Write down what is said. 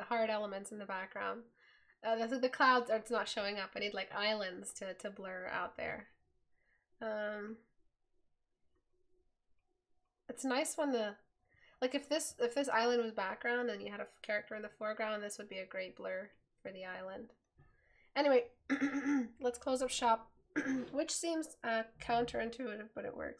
hard elements in the background. The clouds are not showing up. I need like islands to blur out there. It's nice when the, like if this island was background and you had a character in the foreground, this would be a great blur for the island. Anyway, let's close up shop, which seems counterintuitive, but it works.